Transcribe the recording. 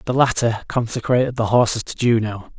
The latter consecrated the horses to Juno,